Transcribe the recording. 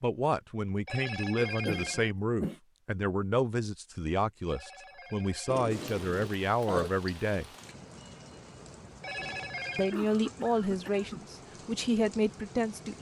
But what when we came to live under the same roof, and there were no visits to the oculist, when we saw each other every hour of every day? Nearly all his rations, which he had made pretense to